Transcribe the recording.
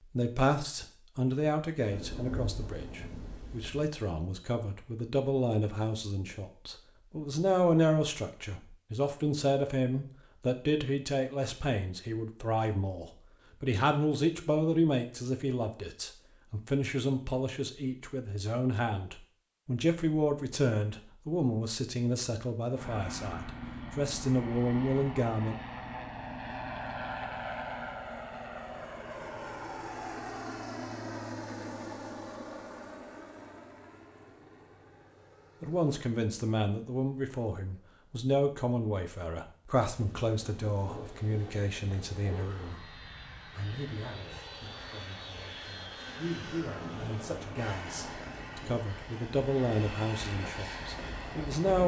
They passed under the outer gate and across the bridge, which later on was covered with a double line of houses and shops, but was now a narrow structure. It is often said of him that did he take less pains he would thrive more; but he handles each bow that he makes as if he loved it, and finishes and polishes each with his own hand. When Geoffrey Ward returned, the woman was sitting in a settle by the fireside, dressed in a warm woollen garment. At once convinced the man that the woman before him was no common wayfarer, the craftsman closed the door of communication into the inner room. "Lady Alice," he exclaimed, "you are in such guise!" Covered with a double line of houses and shops. It was now